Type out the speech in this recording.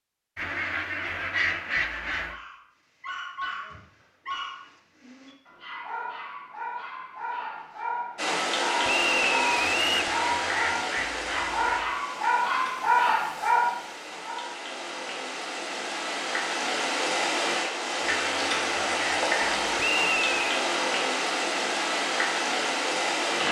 (no speech)